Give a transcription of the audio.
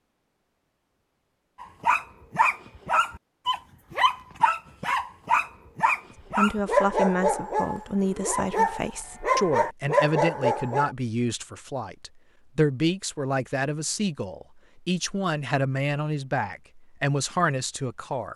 Onto a fluffy mass of gold on either side of her face. Short, and evidently could not be used for flight. Their beaks were like that of a seagull. Each one had a man on his back and was harnessed to a car.